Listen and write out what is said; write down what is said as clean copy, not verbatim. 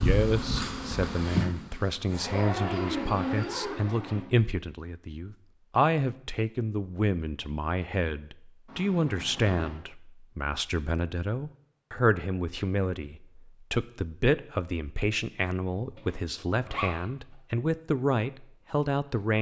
"Yes," said the man, thrusting his hands into his pockets and looking impudently at the youth. "I have taken the whim into my head. Do you understand? Master Benedetto?" heard him with humility, took the bit of the impatient animal with his left hand, and with the right held out the rein.